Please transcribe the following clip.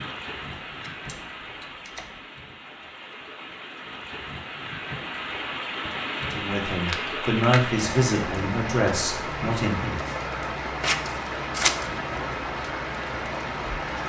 With him, the knife is visible in her dress, not in him.